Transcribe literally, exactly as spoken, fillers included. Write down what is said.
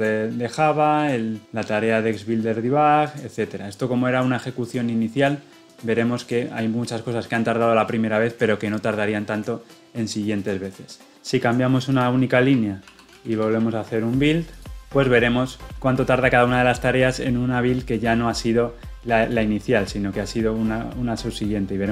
de, de Java, el, la tarea de Xbuilder Debug, etcétera. Esto, como era una ejecución inicial, veremos que hay muchas cosas que han tardado la primera vez, pero que no tardarían tanto en siguientes veces. Si cambiamos una única línea y volvemos a hacer un build, pues veremos cuánto tarda cada una de las tareas en una build que ya no ha sido la, la inicial, sino que ha sido una, una subsiguiente. Y veremos